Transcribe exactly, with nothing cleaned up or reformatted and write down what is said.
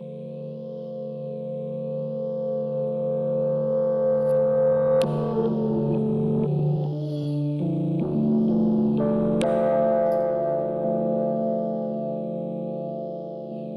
(no speech)